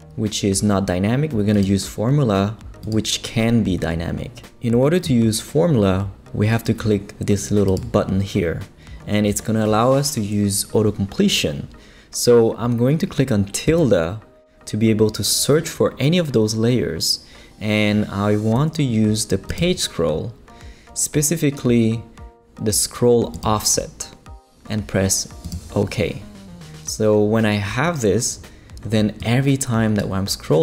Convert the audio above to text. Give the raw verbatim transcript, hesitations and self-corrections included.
which is not dynamic, we're going to use formula, which can be dynamic. In order to use formula, we have to click this little button here, and it's going to allow us to use auto completion. So I'm going to click on tilde to be able to search for any of those layers, and I want to use the page scroll, specifically the scroll offset, and press OK. So when I have this, then every time that I'm scrolling